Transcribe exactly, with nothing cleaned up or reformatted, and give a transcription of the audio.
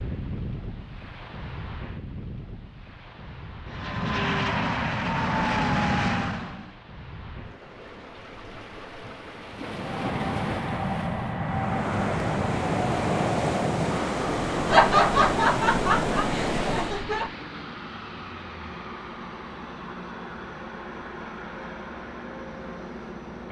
(no speech)